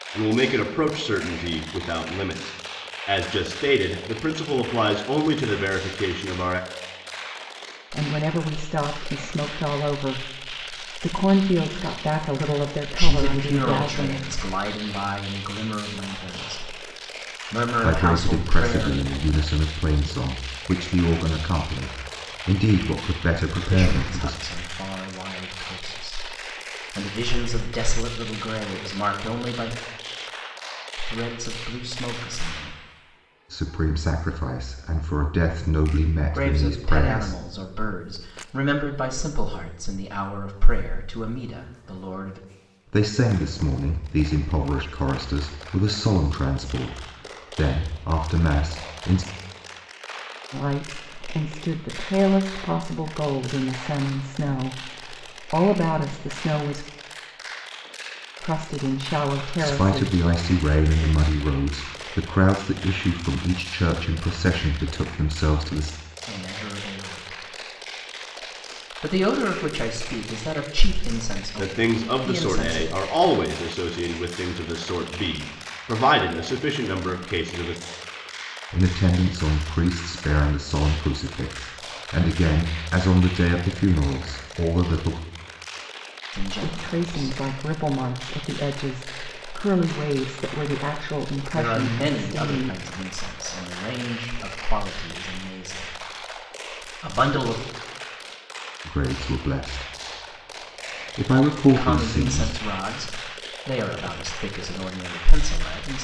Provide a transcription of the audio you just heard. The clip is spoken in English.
and will make it approach certainty without limits. As just stated, the principle applies only to the verification of our... And whenever we stopped, we smoked all over. The cornfields got back a little of their color under the trains gliding by in a glimmer of lanterns. Murmur of household impressively in the unison of plain song, which fueled an accompaniment. Indeed, what could better prepare them for this? Far wide coasts, and the visions of desolate little graves marked only by threads of blue smoke ascending. Supreme sacrifice, and for a death nobly met graves in these of pet animals or birds, remembered by simple hearts in the hour of prayer to Amida, the Lord of... They sang this morning, these impoverished choristers, with a solemn transport. Then, after Mass, light, and stood the palest possible gold in the sun and snow. All about us the snow was crusted in shallow terraces. In spite of the icy rain and the muddy roads, the crowds that issued from each church in procession betook themselves to this immeasurable. But the odor of which I speak is that of cheap incense. The things of the sort A are always associated with things of the sort B, provided a sufficient number of cases of it. In attendance on priests bearing the solemn crucifix, and again, as on the day of the funerals, all the little tracings like ripple marks at the edges, curly waves that were the actual impression. There are many other kinds of incense, and the range of quality is amazing. A bundle of graves were blessed. If I recall these scenes, incense rods, they are about as thick as an ordinary pencil lead,